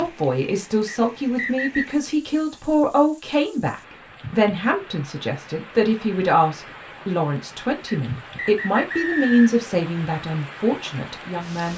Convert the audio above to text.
Malfoy is still sulky with me because he killed poor old Caneback. Then Hampton suggested that if he would ask Lawrence Twentyman, it might be the means of saving that unfortunate young man